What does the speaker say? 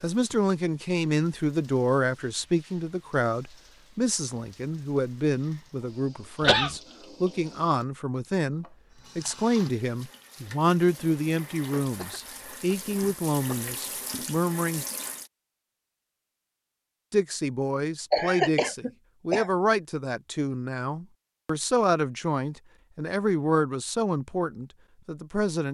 As Mr. Lincoln came in through the door after speaking to the crowd, Mrs. Lincoln, who had been with a group of friends, looking on from within, exclaimed to him. He wandered through the empty rooms, aching with loneliness, murmuring, "Dixie, boys, play Dixie. We have a right to that tune now." They were so out of joint, and every word was so important, that the president